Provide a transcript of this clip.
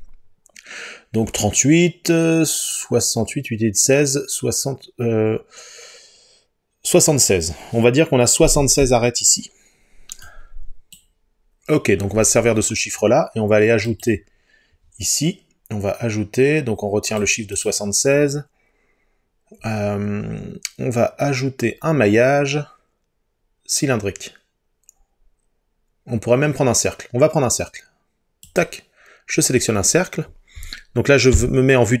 Donc 38, 68, 8 et 16, 76. On va dire qu'on a 76 arêtes ici. Ok, donc on va se servir de ce chiffre-là, et on va aller ajouter ici. On va ajouter, donc on retient le chiffre de 76. On va ajouter un maillage cylindrique. On pourrait même prendre un cercle. On va prendre un cercle. Tac, je sélectionne un cercle. Donc là, je me mets en vue